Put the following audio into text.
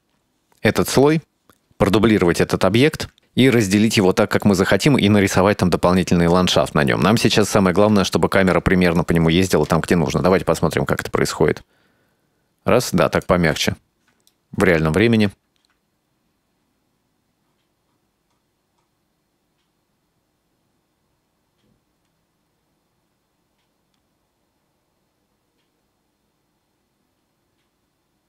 этот слой, продублировать этот объект и разделить его так, как мы захотим, и нарисовать там дополнительный ландшафт на нем. Нам сейчас самое главное, чтобы камера примерно по нему ездила там, где нужно. Давайте посмотрим, как это происходит. Раз, да, так помягче. В реальном времени.